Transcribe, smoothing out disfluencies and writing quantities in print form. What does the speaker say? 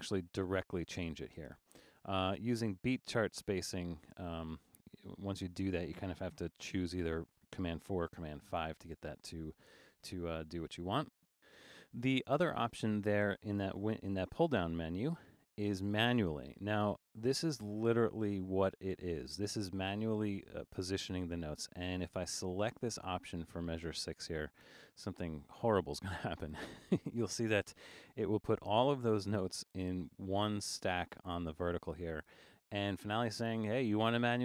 actually directly change it here. Using beat chart spacing, once you do that, you kind of have to choose either Command 4 or Command 5 to get that to do what you want. The other option there in that pull-down menu is manually. Now, this is literally what it is. This is manually positioning the notes. And if I select this option for measure 6 here, something horrible is going to happen. You'll see that it will put all of those notes in one stack on the vertical here. And Finale is saying, hey, you want to manually